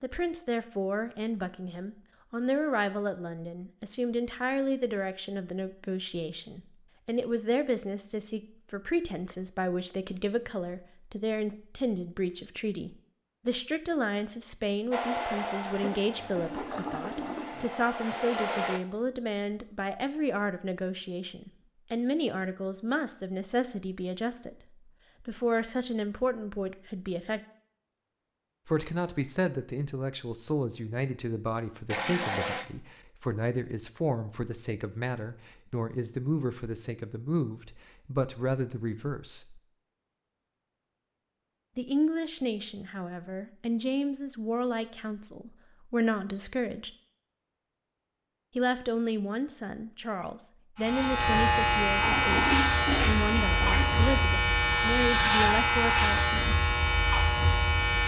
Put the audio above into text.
The Prince, therefore, and Buckingham, on their arrival at London, assumed entirely the direction of the negotiation, and it was their business to seek for pretenses by which they could give a colour to their intended breach of treaty. The strict alliance of Spain with these princes would engage Philip, he thought, to soften so disagreeable a demand by every art of negotiation, and many articles must of necessity be adjusted, before such an important point could be effected. For it cannot be said that the intellectual soul is united to the body for the sake of the body, for neither is form for the sake of matter, nor is the mover for the sake of the moved, but rather the reverse. The English nation, however, and James's warlike council were not discouraged. He left only one son, Charles, then in the 25th year of his age, and one daughter, Elizabeth, married to the Elector Palatine.